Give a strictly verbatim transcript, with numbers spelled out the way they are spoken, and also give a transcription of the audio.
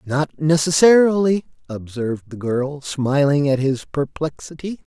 "Not necessarily," observed the girl, smiling at his perplexity.